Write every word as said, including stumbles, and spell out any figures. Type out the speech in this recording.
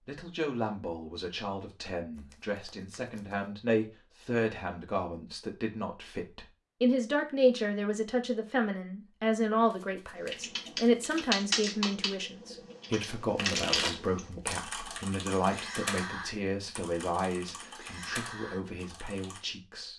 Little Joe Lambole was a child of ten, dressed in second-hand, nay, third-hand garments that did not fit. In his dark nature there was a touch of the feminine, as in all the great pirates, and it sometimes gave him intuitions. He had forgotten about his broken cap, in the delight that made the tears fill his eyes and trickle over his pale cheeks.